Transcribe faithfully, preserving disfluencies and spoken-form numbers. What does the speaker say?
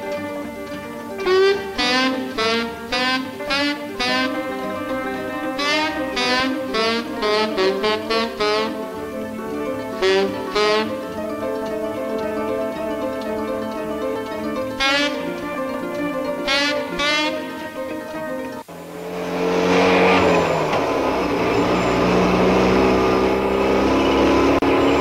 (no speech)